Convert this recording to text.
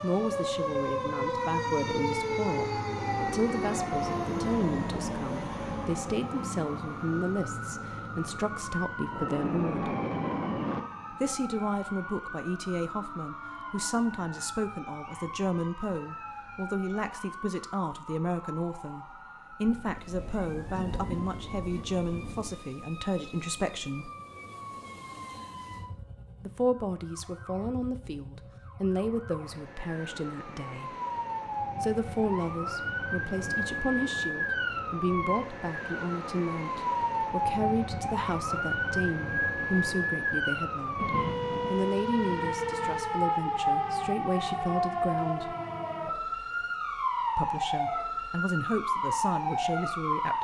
nor was the chivalry of Nantes backward in this quarrel. Till the Vespers of the tournament was come, they stayed themselves within the lists, and struck stoutly for their lord. This he derived from a book by E.T.A. Hoffmann, who sometimes is spoken of as the German Poe, although he lacks the exquisite art of the American author. In fact, is a Poe bound up in much heavy German philosophy and turgid introspection. The 4 bodies were fallen on the field, and lay with those who had perished in that day. So the 4 lovers were placed each upon his shield, and being brought back in honour to Nantes, were carried to the house of that dame whom so greatly they had loved. When the lady knew this distressful adventure, straightway she fell to the ground. Publisher, and was in hopes that the son would show literary aptitude